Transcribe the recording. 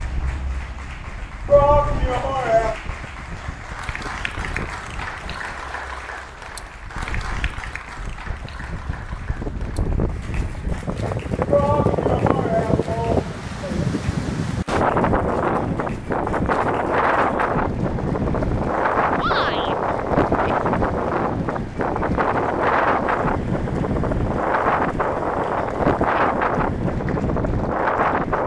(no speech)